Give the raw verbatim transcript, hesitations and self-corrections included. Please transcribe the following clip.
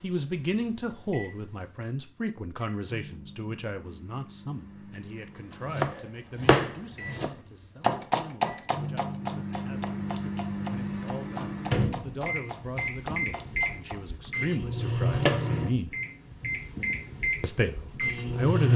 He was beginning to hold with my friends frequent conversations to which I was not summoned, and he had contrived to make them introduce himself to several families which I was not in the habit of visiting. When it was all done, the daughter was brought to the gondola, and she was extremely surprised to see me. Esteban, I ordered